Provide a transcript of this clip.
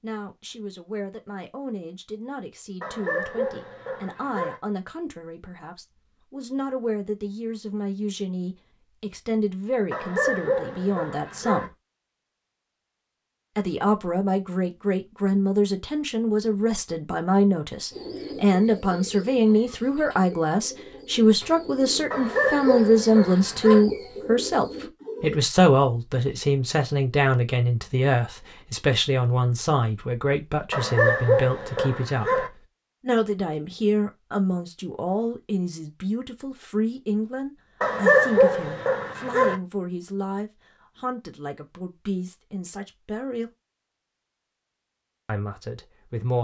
Now she was aware that my own age did not exceed 22, and I, on the contrary perhaps, was not aware that the years of my Eugenie extended very considerably beyond that sum. At the opera my great-great-grandmother's attention was arrested by my notice, and upon surveying me through her eyeglass, she was struck with a certain family resemblance to herself. It was so old that it seemed settling down again into the earth, especially on one side, where great buttresses had been built to keep it up. Now that I am here amongst you all in this beautiful free England, I think of him, flying for his life, hunted like a poor beast in such peril, I muttered, with more